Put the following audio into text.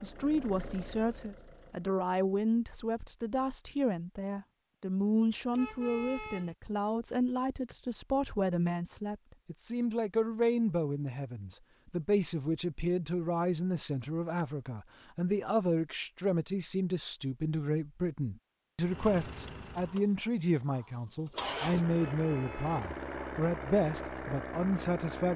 The street was deserted. A dry wind swept the dust here and there. The moon shone through a rift in the clouds and lighted the spot where the man slept. It seemed like a rainbow in the heavens, the base of which appeared to rise in the centre of Africa, and the other extremity seemed to stoop into Great Britain. To requests, at the entreaty of my council, I made no reply, for at best but unsatisfactory